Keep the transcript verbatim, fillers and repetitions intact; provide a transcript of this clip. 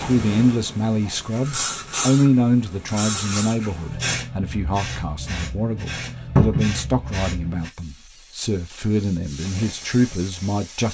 through the endless mallee scrub, only known to the tribes in the neighbourhood and a few half-castes like Warrigal that have been stock riding about them. Sir Ferdinand and his troopers might just